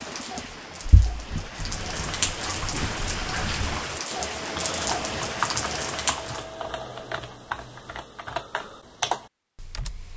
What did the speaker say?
(no speech)